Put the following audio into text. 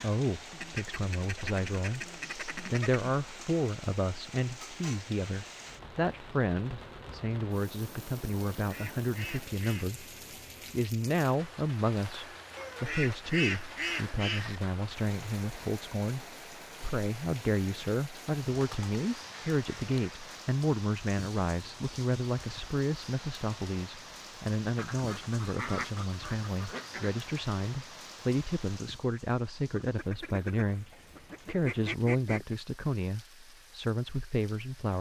Oh, takes Cromwell with his eyes rolling. Then there are 4 of us, and he's the other. That friend, saying the words as if the company were about 150 in number, is now among us. The hares too, replied Mrs. Van, staring at him with cold scorn. Pray, how dare you, sir? Utter the word to me? Carriage at the gate, and Mortimer's man arrives, looking rather like a spurious Mephistopheles, and an unacknowledged member of that gentleman's family. Register signed. Lady Tippins escorted out of sacred edifice by Veneering. Carriages rolling back to Staconia. Servants with favours and flowers.